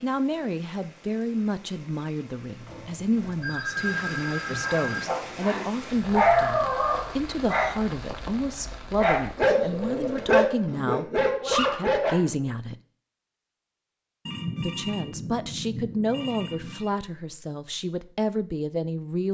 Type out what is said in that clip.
Now Mary had very much admired the ring, as any one must who had an eye for stones, and had often looked at it, into the heart of it, almost loving it, and while they were talking now, she kept gazing at it. But she could no longer flatter herself she would ever be of any real